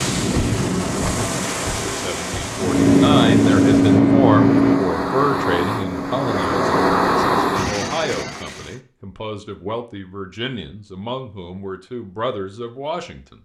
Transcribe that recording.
1749, there has been formed for fur trading and colonizing purposes an Ohio Company composed of wealthy Virginians, among whom were 2 brothers of Washington.